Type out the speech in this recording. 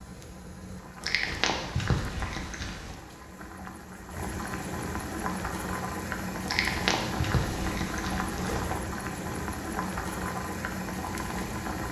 (no speech)